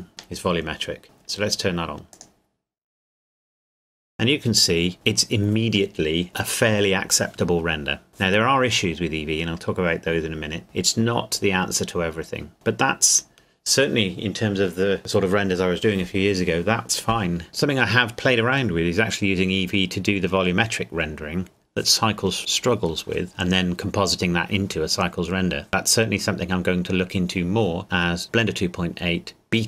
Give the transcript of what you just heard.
is volumetric. So let's turn that on. And you can see it's immediately a fairly acceptable render. Now there are issues with Eevee, and I'll talk about those in a minute. It's not the answer to everything, but that's certainly, in terms of the sort of renders I was doing a few years ago, that's fine. Something I have played around with is actually using Eevee to do the volumetric rendering that Cycles struggles with, and then compositing that into a Cycles render. That's certainly something I'm going to look into more as Blender 2.8 beta